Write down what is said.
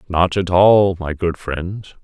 "Not at all, my good friend.